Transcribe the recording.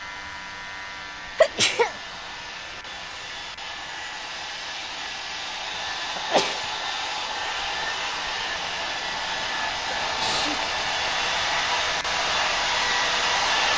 (no speech)